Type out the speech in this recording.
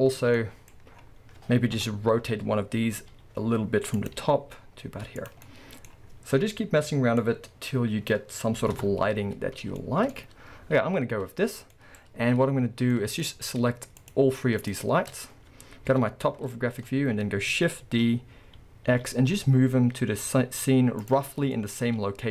Also, maybe just rotate one of these a little bit from the top to about here. So just keep messing around with it till you get some sort of lighting that you like. Okay, I'm going to go with this. And what I'm going to do is just select all 3 of these lights. Go to my top orthographic view and then go Shift D, X, and just move them to the scene roughly in the same location.